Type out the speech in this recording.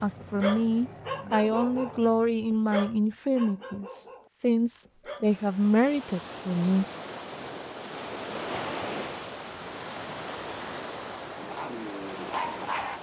As for me, I only glory in my infirmities, since they have merited for me.